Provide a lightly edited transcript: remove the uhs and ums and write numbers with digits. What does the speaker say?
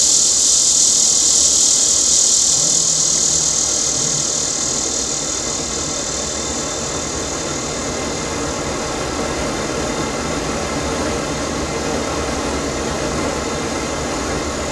(no speech)